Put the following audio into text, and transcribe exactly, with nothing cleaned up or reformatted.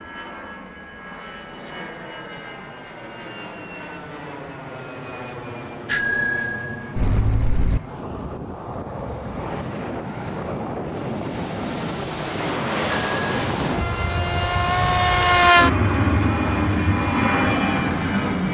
(no speech)